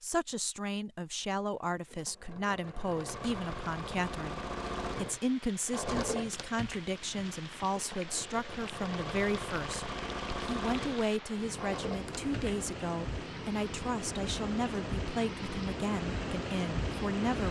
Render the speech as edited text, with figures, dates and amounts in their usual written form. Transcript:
Such a strain of shallow artifice could not impose even upon Catherine. Its inconsistencies, contradictions, and falsehoods struck her from the very first. He went away to his regiment 2 days ago, and I trust I shall never be plagued with him again, for never